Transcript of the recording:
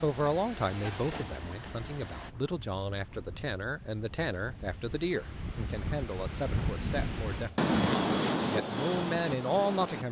So for a long time they both of them went hunting about, Little John after the tanner, and the tanner after the deer. And can handle a 7-foot staff more deftly. Yet no man in all Nottingham